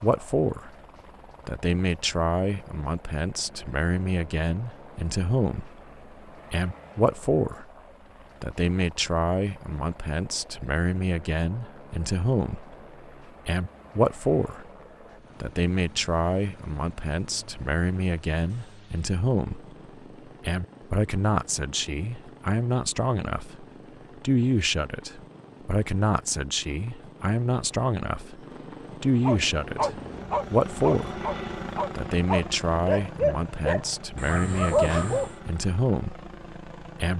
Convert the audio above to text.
What for? That they may try a month hence to marry me again, and to whom? And what for? That they may try a month hence to marry me again, and to whom? And what for? That they may try a month hence to marry me again, and to whom? And but I cannot, said she, I am not strong enough. Do you shut it. But I cannot, said she, I am not strong enough. Do you shut it. What for? That they may try a month hence to marry me again, and to whom? And